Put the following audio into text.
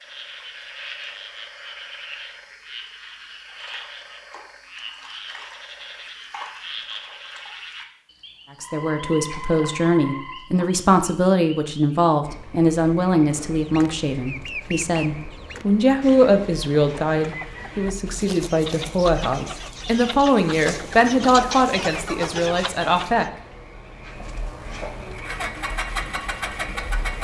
There were to his proposed journey, and the responsibility which it involved, and his unwillingness to leave Monkshaven. He said, "When Jehu of Israel died, he was succeeded by Jehoahaz. In the following year, Ben-Hadad fought against the Israelites at Aphek.